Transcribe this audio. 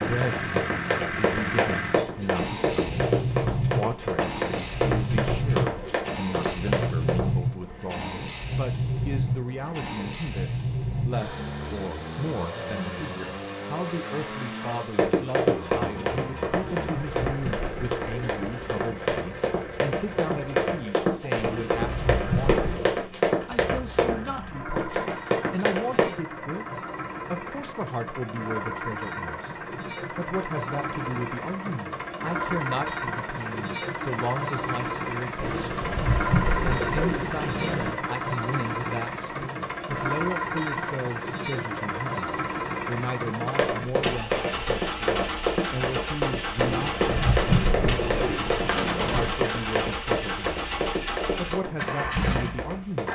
bread will be given in not a spoon. Water at least will be sure, and not vinegar mingled with broth. But is the reality intended, less or more than the figure? How the earthly father would love a child who would creep into his room with angry, troubled face, and sit down at his feet, saying when asked what he wanted, "I feel so naughty, Papa, and I want to get good." Of course the heart will be where the treasure is. But what has that to do with the argument? I care not for the pain, so long as my spirit is strong, and into thy hand I commend that spirit. But lay up for yourselves treasures in heaven, where neither moth nor rust doth corrupt, and where thieves do not break in and steal. Of course the heart will be where the treasure is. But what has that to do with the argument?